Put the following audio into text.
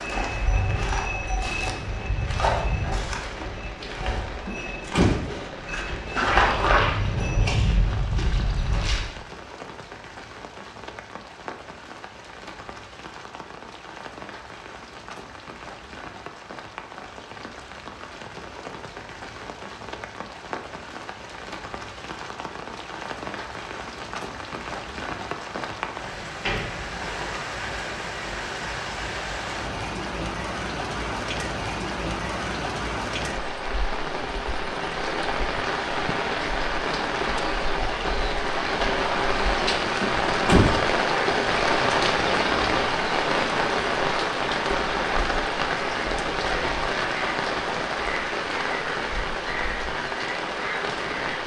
(no speech)